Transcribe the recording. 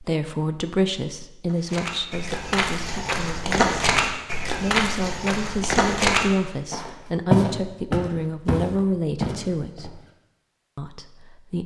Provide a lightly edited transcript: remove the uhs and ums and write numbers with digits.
Therefore Dubricius, inasmuch as the court was kept in his hands, made himself ready to celebrate the office, and undertook the ordering of whatever related to it.